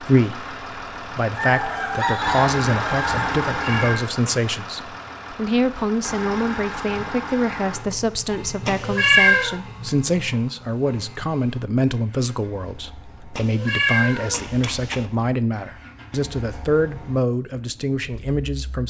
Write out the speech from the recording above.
3. By the fact that their causes and effects are different from those of sensations. And hereupon Sir Norman briefly and quickly rehearsed the substance of their conversation. Sensations are what is common to the mental and physical worlds. They may be defined as the intersection of mind and matter. As to the third mode of distinguishing images from